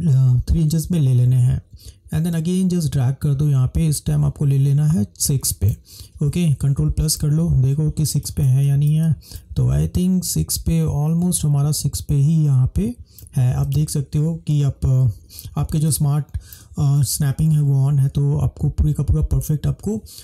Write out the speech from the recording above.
3 inches में ले लेने हैं। And then again just drag कर दो यहाँ पे। इस टाइम आपको ले लेना है 6 पे। ओके, कंट्रोल+ कर लो, देखो कि 6 पे है या नहीं है। तो आई थिंक 6 पे, ऑलमोस्ट हमारा 6 पे ही यहाँ पे है। आप देख सकते हो कि आपके जो स्मार्ट स्नैपिंग है वो ऑन है, तो आपको पूरे का पूरा परफेक्ट आपको